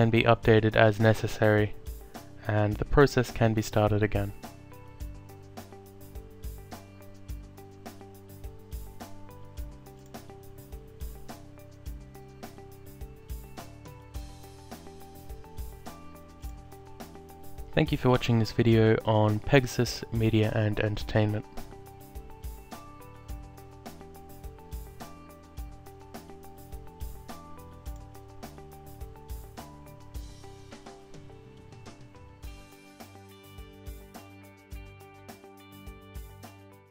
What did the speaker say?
can be updated as necessary, and the process can be started again. Thank you for watching this video on Pegasus Media and Entertainment.